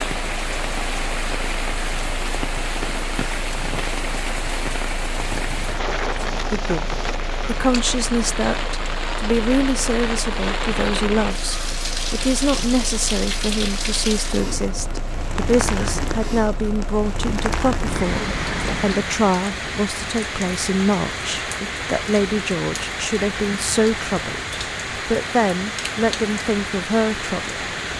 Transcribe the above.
The consciousness that, to be really serviceable to those he loves, it is not necessary for him to cease to exist. The business had now been brought into proper form, and the trial was to take place in March. That Lady George should have been so troubled. But then, let them think of her trouble.